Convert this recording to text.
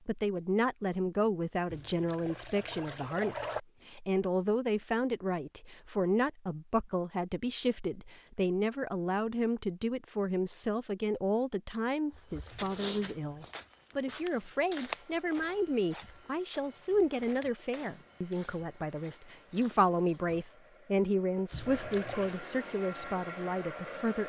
but they would not let him go without a general inspection of the harness. And although they found it right, for not a buckle had to be shifted, they never allowed him to do it for himself again all the time his father was ill. "But if you're afraid, never mind me. I shall soon get another fare." Seizing Colette by the wrist, "You follow me, Braith," and he ran swiftly toward a circular spot of light at the further